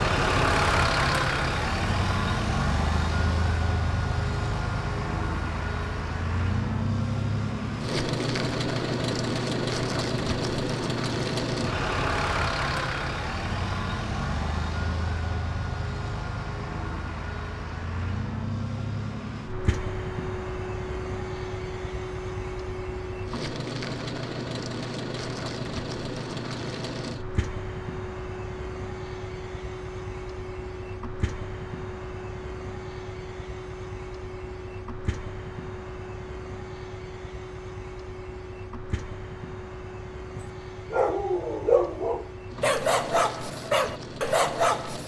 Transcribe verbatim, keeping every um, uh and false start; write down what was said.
(no speech)